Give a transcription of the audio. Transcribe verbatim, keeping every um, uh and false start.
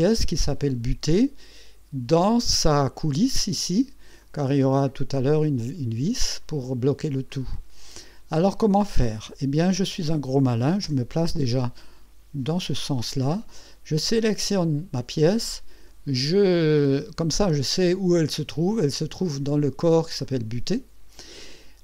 pièce qui s'appelle butée dans sa coulisse ici, car il y aura tout à l'heure une, une vis pour bloquer le tout. Alors comment faire? Eh bien je suis un gros malin, je me place déjà dans ce sens-là, je sélectionne ma pièce, je, comme ça je sais où elle se trouve, elle se trouve dans le corps qui s'appelle butée.